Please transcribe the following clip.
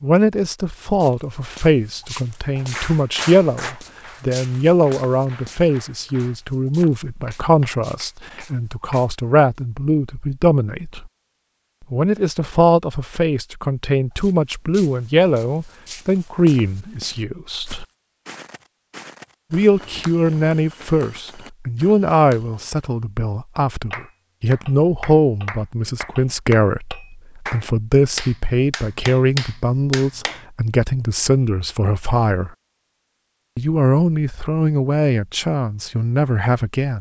When it is the fault of a face to contain too much yellow, then yellow around the face is used to remove it by contrast and to cause the red and blue to predominate. When it is the fault of a face to contain too much blue and yellow, then green is used. We'll cure Nanny first, and you and I will settle the bill afterward. He had no home but Mrs. Quint's garret, and for this he paid by carrying the bundles and getting the cinders for her fire. You are only throwing away a chance you'll never have again.